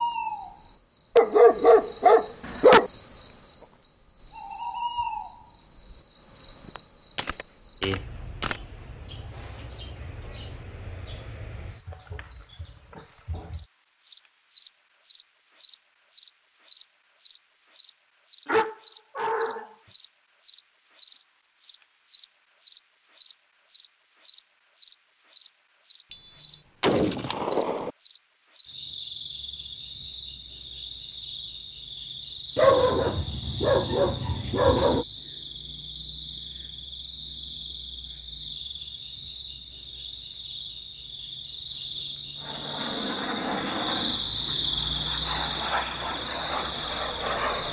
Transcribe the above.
(no speech)